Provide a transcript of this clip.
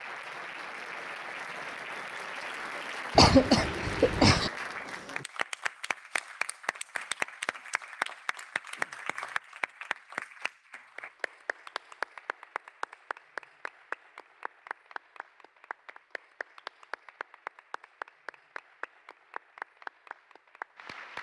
(no speech)